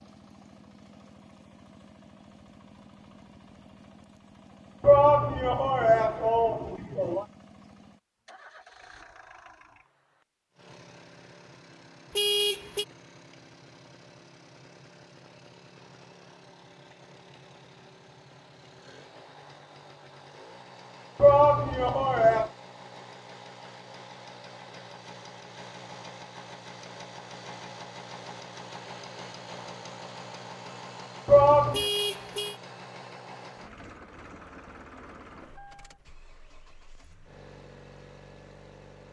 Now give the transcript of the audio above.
From your asshole. From your ass. From